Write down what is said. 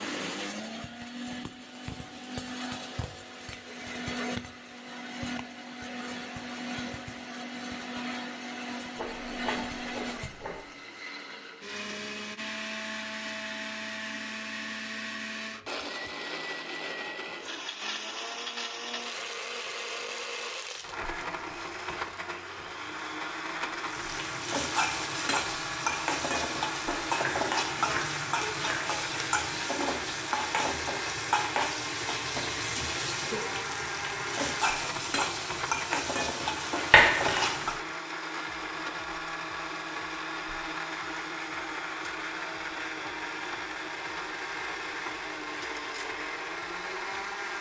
(no speech)